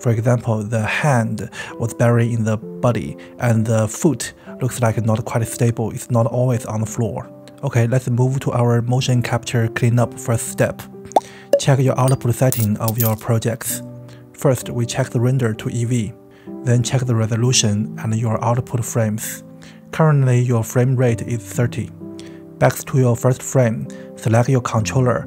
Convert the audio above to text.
For example, the hand was buried in the body, and the foot looks like not quite stable, it's not always on the floor. Okay, let's move to our motion capture cleanup first step. Check your output setting of your projects. First, we check the render to EV, then check the resolution and your output frames. Currently, your frame rate is 30. Back to your first frame, select your controller